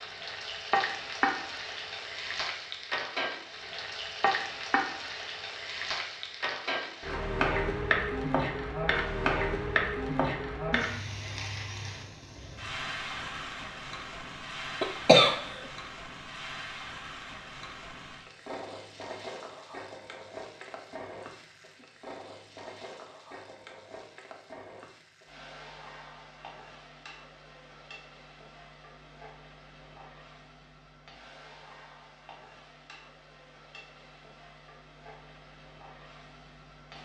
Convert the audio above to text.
(no speech)